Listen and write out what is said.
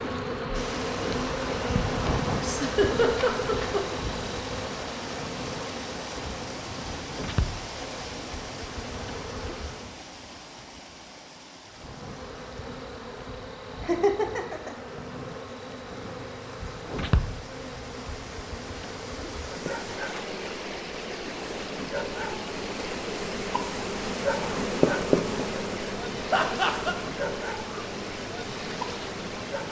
(no speech)